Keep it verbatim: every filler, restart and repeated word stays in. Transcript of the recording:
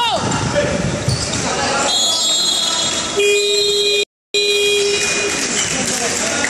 (no speech)